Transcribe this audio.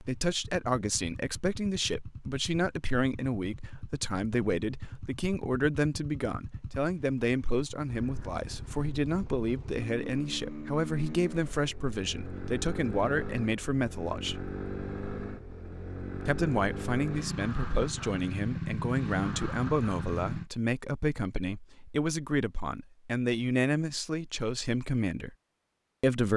They touched at Augustine, expecting the ship, but she not appearing in a week, the time they waited, the king ordered them to be gone, telling them they imposed on him with lies, for he did not believe they had any ship. However, he gave them fresh provision. They took in water and made for Methelage. Captain White, finding these men, proposed joining him and going round to Ambonavola to make up a company. It was agreed upon, and they unanimously chose him commander.